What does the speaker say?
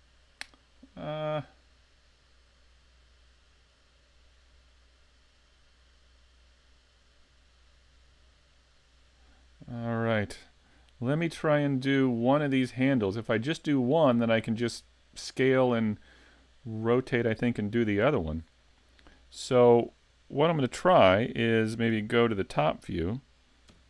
All right. Let me try and do one of these handles. If I just do one, then I can just scale and rotate, I think, and do the other one. So what I'm going to try is maybe go to the top view